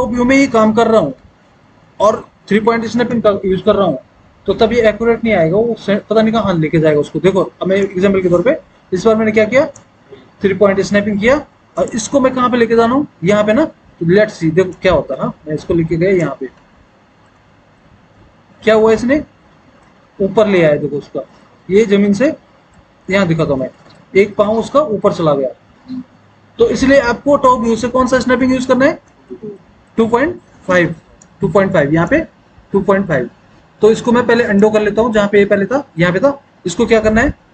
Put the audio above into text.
View में ही काम कर रहा हूँ और 3 पॉइंट स्नैपिंग का यूज कर रहा हूँ तो तब ये एक्यूरेट नहीं आएगा, वो पता नहीं कहाँ लेके जाएगा उसको। देखो अब मैं एग्जाम्पल के तौर पे इस बार मैंने क्या किया, 3 पॉइंट स्नैपिंग किया और इसको मैं कहाँ पे लेके जाना हूँ, यहाँ पे ना। तो लेट्स सी देखो क्या होता है। मैं इसको लेके गया यहाँ पे, क्या हुआ, इसने ऊपर ले आया। देखो उसका ये जमीन से यहाँ दिखाता हूँ मैं, एक पाँव उसका ऊपर चला गया। तो इसलिए आपको टॉप व्यू से कौन सा स्नैपिंग यूज करना है, 2.5 यहाँ पे 2.5। तो इसको मैं पहले अंडो कर लेता हूँ, जहाँ पे ये पहले था यहाँ पे था। इसको क्या करना है,